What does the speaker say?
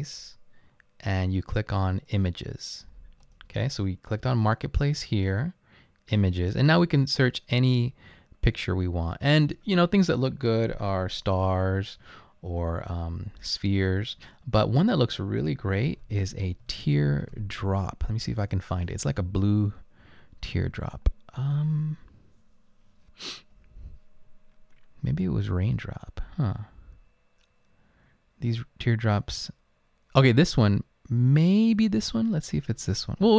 and you click on images. Okay, so we clicked on marketplace here, images, and now we can search any picture we want. And you know, things that look good are stars or spheres, but one that looks really great is a teardrop. Let me see if I can find it. It's like a blue teardrop. Maybe it was raindrop, huh? These teardrops. Okay, this one, maybe this one. Let's see if it's this one. Well,